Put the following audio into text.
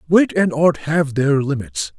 Wit and art have their limits.